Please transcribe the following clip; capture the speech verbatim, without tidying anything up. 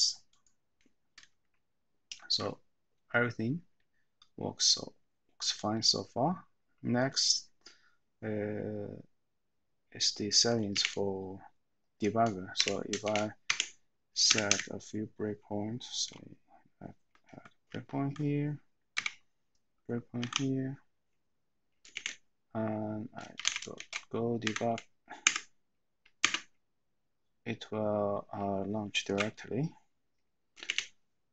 So everything works so looks fine so far. Next uh, is the settings for debugger. So if I set a few breakpoints, say I have a breakpoint here, breakpoint here, and I go, go debug, it will uh, launch directly.